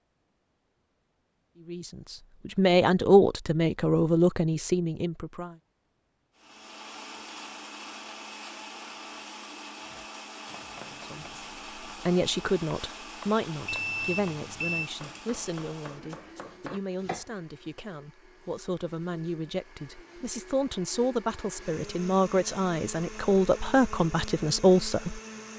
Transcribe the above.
reasons, which may and ought to make her overlook any seeming impropriety. And yet she could not, might not, give any explanation. Listen, young lady, that you may understand, if you can, what sort of a man you rejected. Mrs. Thornton saw the battle spirit in Margaret's eyes, and it called up her combativeness also.